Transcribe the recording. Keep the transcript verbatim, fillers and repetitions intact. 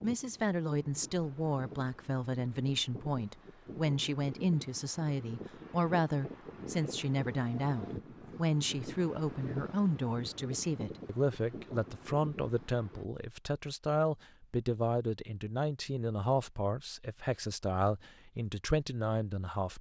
Missus van der Luyden still wore black velvet and Venetian point when she went into society, or rather, since she never dined out, when she threw open her own doors to receive it. Hieroglyphic let the front of the temple, if tetrastyle, be divided into nineteen and a half parts, if hexastyle, into twenty-nine and a half